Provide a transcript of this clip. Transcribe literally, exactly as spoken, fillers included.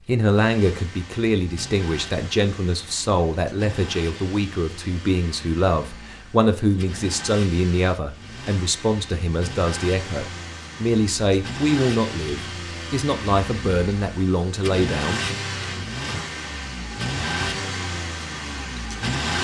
In her languor could be clearly distinguished that gentleness of soul, that lethargy of the weaker of two beings who love, one of whom exists only in the other, and responds to him as does the echo. Merely say, "We will not live." Is not life a burden that we long to lay down?